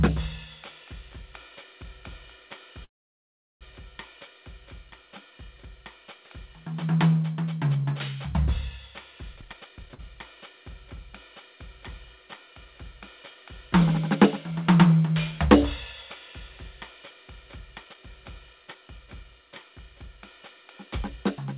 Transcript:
(no speech)